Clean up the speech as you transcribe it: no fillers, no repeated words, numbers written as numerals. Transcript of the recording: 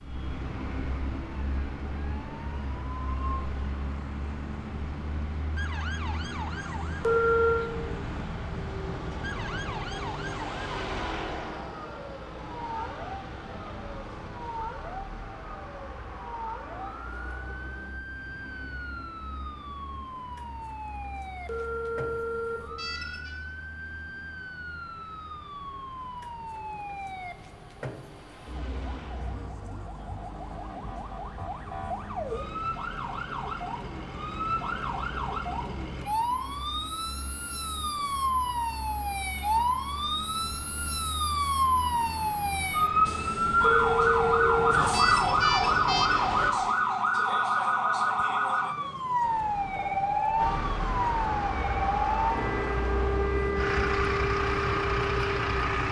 (no speech)